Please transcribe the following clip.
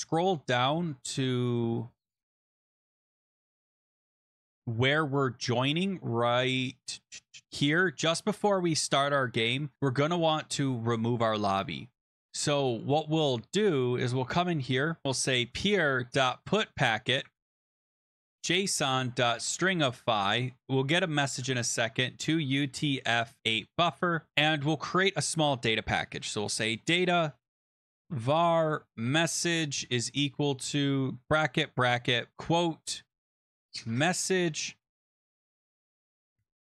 scroll down to where we're joining right here, just before we start our game, we're going to want to remove our lobby. So what we'll do is we'll come in here, we'll say peer.putPacket JSON.stringify. We'll get a message in a second to UTF-8 buffer, and we'll create a small data package. So we'll say data var message is equal to bracket quote message